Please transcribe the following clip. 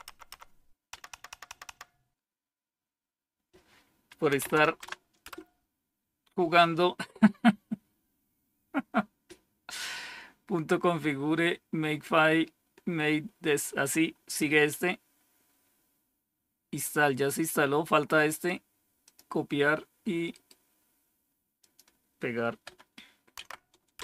por estar jugando. Punto configure, make file, make this, así, sigue este. Install, ya se instaló, falta este. Copiar y pegar.